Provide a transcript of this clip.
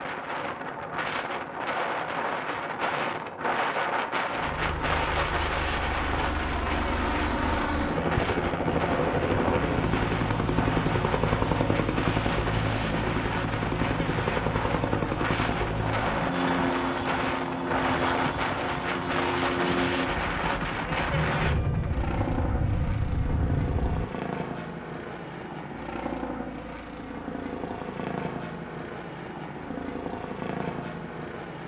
(no speech)